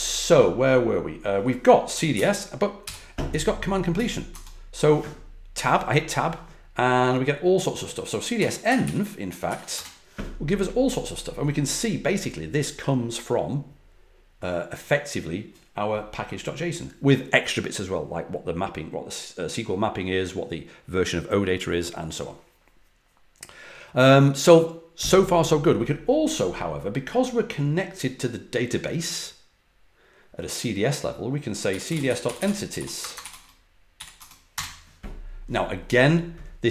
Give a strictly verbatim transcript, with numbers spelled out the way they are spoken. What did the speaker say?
So where were we? Uh, we've got C D S, but it's got command completion. So tab, I hit tab, and we get all sorts of stuff. So C D S env, in fact, will give us all sorts of stuff. And we can see basically this comes from uh, effectively our package.json with extra bits as well, like what the mapping, what the uh, S Q L mapping is, what the version of OData is, and so on. Um, so, so far so good. We can also, however, because we're connected to the database at a C D S level, we can say C D S.entities. Now, again,